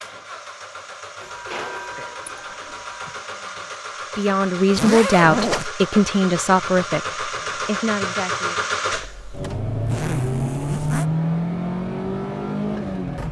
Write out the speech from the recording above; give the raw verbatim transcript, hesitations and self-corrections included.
Beyond reasonable doubt, it contained a soporific, if not exactly.